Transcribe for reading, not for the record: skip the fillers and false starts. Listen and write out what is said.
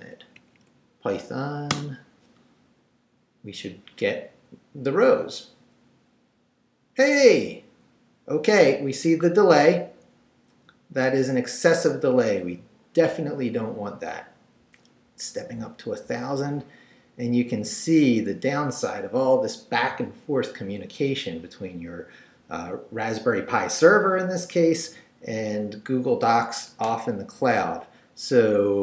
Python, we should get the rows. Hey! Okay, we see the delay. That is an excessive delay. We definitely don't want that. Stepping up to 1,000, and you can see the downside of all this back and forth communication between your Raspberry Pi server in this case and Google Docs off in the cloud. So